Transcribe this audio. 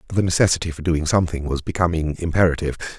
The necessity for doing something was becoming imperative,